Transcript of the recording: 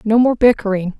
No more bickering.